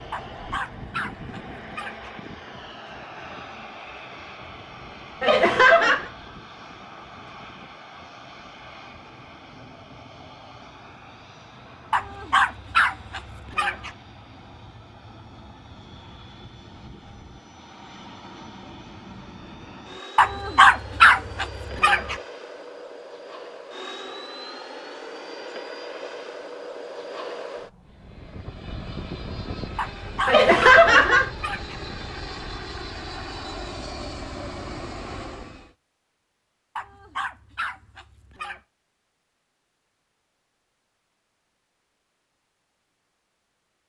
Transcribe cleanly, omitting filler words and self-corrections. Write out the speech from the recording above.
(no speech)